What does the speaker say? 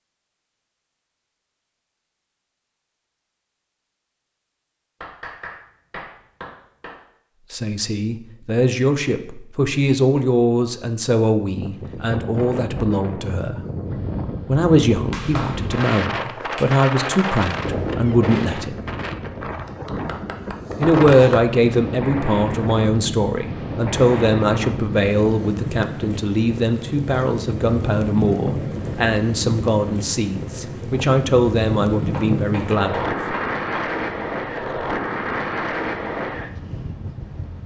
Says he, there's your ship, for she is all yours, and so are we, and all that belong to her. When I was young, he wanted to marry me, but I was too proud and wouldn't let him. In a word, I gave them every part of my own story, and told them I should prevail with the captain to leave them 2 barrels of gunpowder more, and some garden seeds, which I told them I would be very glad of.